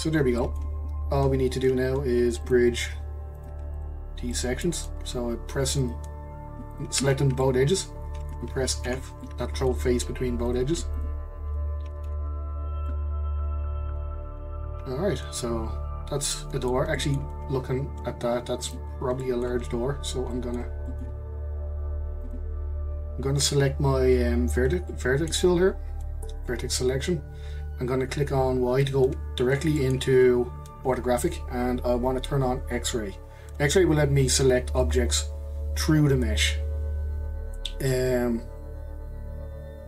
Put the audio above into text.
So there we go. All we need to do now is bridge these sections. So selecting both edges and press F. That'll throw a face between both edges. Alright, so that's a door. Actually, looking at that, that's probably a large door. So I'm gonna select my vertex tool here, vertex selection. I'm gonna click on Y to go directly into orthographic, and I want to turn on X-ray. X-ray will let me select objects through the mesh.